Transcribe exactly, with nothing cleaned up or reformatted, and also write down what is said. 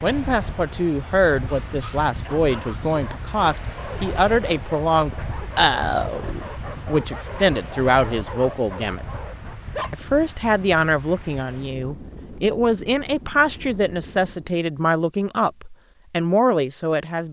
When Passepartout heard what this last voyage was going to cost, he uttered a prolonged "ow," which extended throughout his vocal gamut. I first had the honor of looking on you. It was in a posture that necessitated my looking up, and morally so it has